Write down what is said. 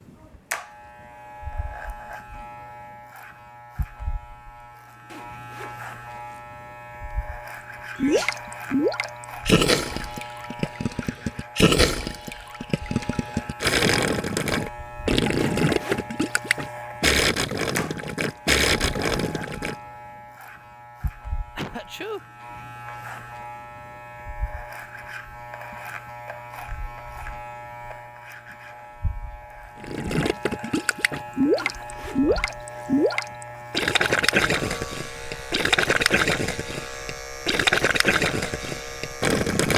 Achoo!